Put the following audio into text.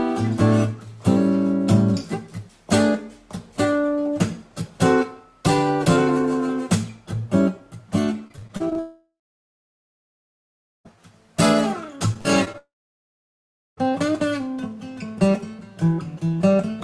(no speech)